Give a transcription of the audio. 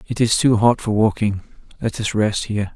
It is too hot for walking. Let us rest here.